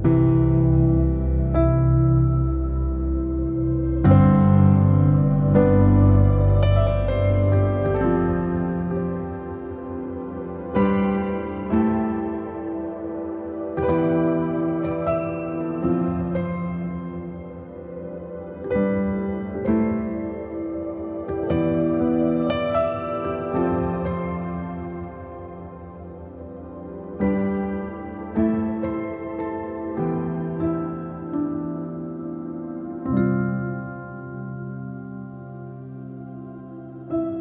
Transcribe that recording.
(no speech)